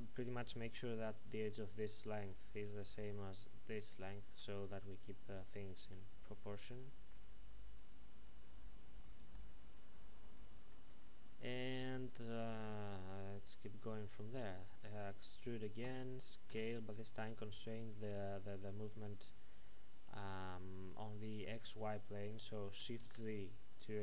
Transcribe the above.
pretty much make sure that the edge of this length is the same as this length, so that we keep things in proportion. And let's keep going from there. Extrude again, scale, but this time constrain the movement on the XY plane, so Shift Z